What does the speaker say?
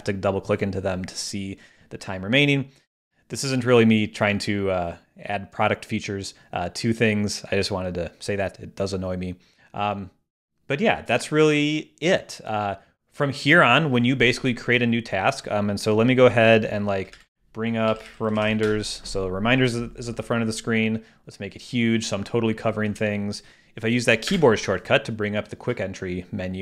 to double click into them to see the time remaining. This isn't really me trying to add product features to things. I just wanted to say that it does annoy me. But yeah, that's really it. From here on, when you basically create a new task, and so let me go ahead and like bring up reminders. So reminders is at the front of the screen. Let's make it huge so I'm totally covering things. If I use that keyboard shortcut to bring up the quick entry menu,